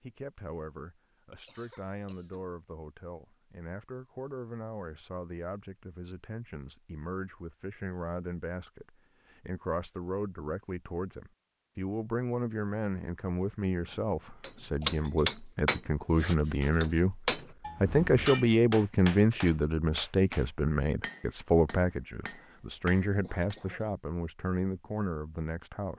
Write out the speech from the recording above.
He kept, however, a strict eye on the door of the hotel, and after a quarter of an hour saw the object of his attentions emerge with fishing rod and basket, and cross the road directly towards him. "If you will bring one of your men, and come with me yourself," said Gimblet, at the conclusion of the interview, "I think I shall be able to convince you that a mistake has been made." It's full of packages. The stranger had passed the shop, and was turning the corner of the next house.